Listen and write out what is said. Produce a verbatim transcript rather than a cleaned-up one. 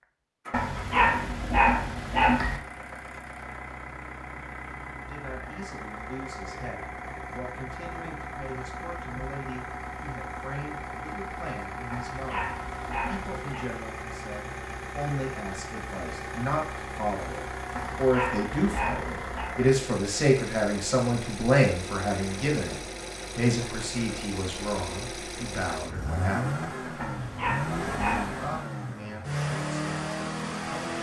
Easily lose his head, while continuing to pay his court to Milady, he had framed a little plan in his mind. People in general, he said, only ask advice, not to follow it. Or if they do follow it, it is for the sake of having someone to blame for having given it. Mason perceived he was wrong. He bowed and went out.